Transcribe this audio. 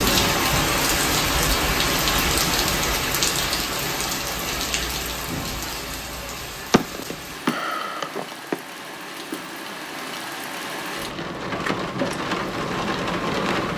(no speech)